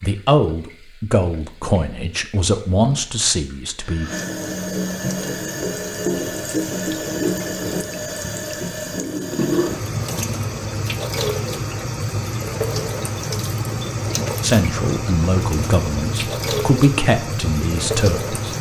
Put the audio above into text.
The old gold coinage was at once perceived to be central and local governments could be kept in these terms.